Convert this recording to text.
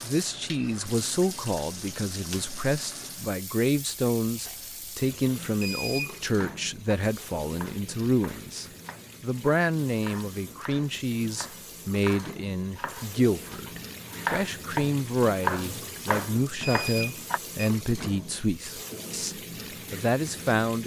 This cheese was so called because it was pressed by gravestones taken from an old church that had fallen into ruins. The brand name of a cream cheese made in Guilford. Fresh cream variety like Neufchâtel and Petite Suisse. That is found